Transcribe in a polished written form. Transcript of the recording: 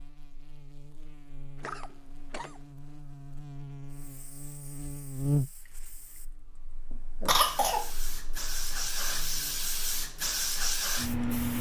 (no speech)